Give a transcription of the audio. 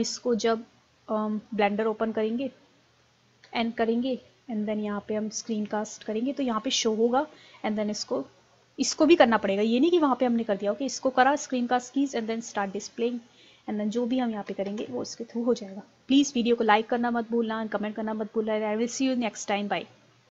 इसको जब blender open करेंगे एंड देन यहाँ पे हम स्क्रीन कास्ट करेंगे तो यहाँ पे शो होगा एंड देन इसको भी करना पड़ेगा, ये नहीं कि वहाँ पे हमने कर दिया। ओके, इसको करा screen cast keys and then start displaying and then जो भी हम यहाँ पे करेंगे वो इसके थ्रू हो जाएगा। प्लीज़ वीडियो को लाइक करना मत भूलना, कमेंट करना मत भूलना। I will see you next time, bye.